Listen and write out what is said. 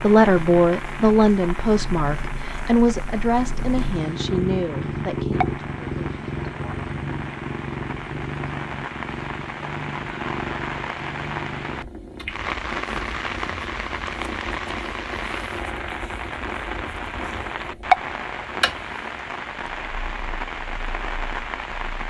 The letter bore the London postmark and was addressed in a hand she knew that came to her.